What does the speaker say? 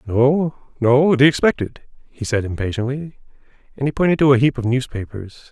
No, the expected, he said impatiently, and he pointed to a heap of newspapers.